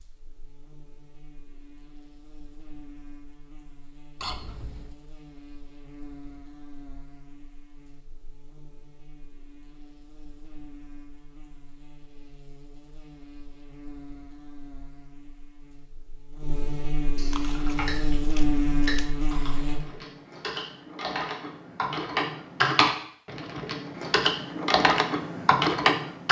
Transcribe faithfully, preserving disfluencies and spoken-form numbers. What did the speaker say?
(no speech)